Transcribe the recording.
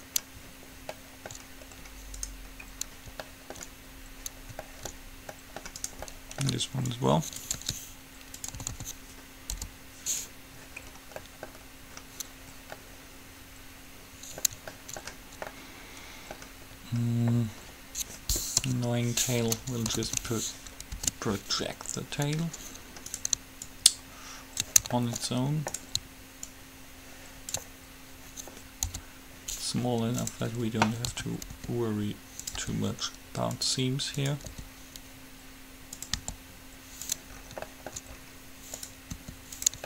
And this one as well. Annoying tail, we'll just project the tail on its own. Small enough that we don't have to worry too much about seams here.